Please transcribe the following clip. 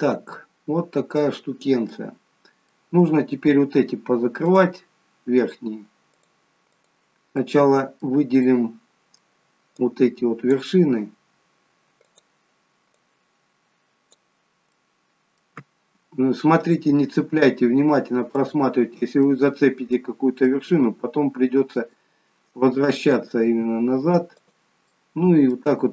Так, вот такая штукенция. Нужно теперь вот эти позакрывать, верхние. Сначала выделим вот эти вот вершины. Смотрите, не цепляйте, внимательно просматривайте. Если вы зацепите какую-то вершину, потом придется возвращаться именно назад. Ну и вот так вот